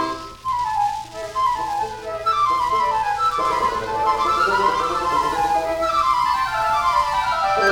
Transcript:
(no speech)